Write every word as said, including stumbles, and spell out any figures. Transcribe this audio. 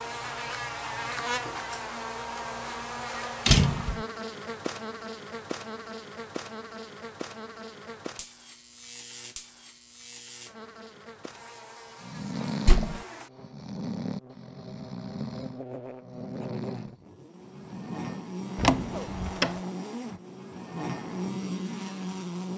(no speech)